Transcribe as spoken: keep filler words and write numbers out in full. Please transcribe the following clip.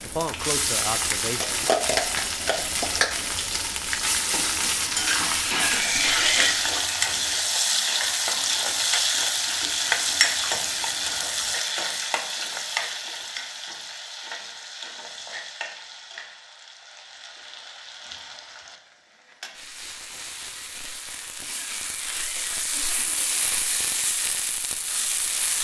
Upon closer observation,